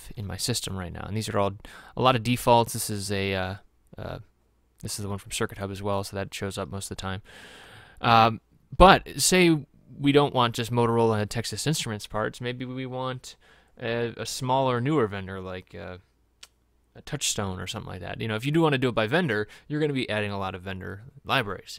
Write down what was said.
in my system right now. And these are all a lot of defaults. This is the one from Circuit Hub as well, so that shows up most of the time. But say we don't want just Motorola and Texas Instruments parts. Maybe we want a smaller, newer vendor like a Touchstone or something like that. You know, if you do want to do it by vendor, you're going to be adding a lot of vendor libraries.